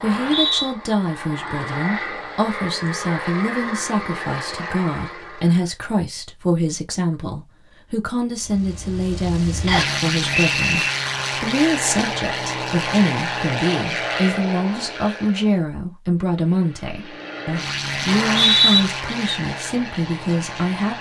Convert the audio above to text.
For he that shall die for his brethren offers himself a living sacrifice to God, and has Christ for his example, who condescended to lay down his life for his brethren. The real subject, if any can be, is the loves of Ruggiero and Bradamante. You only find punishment simply because I have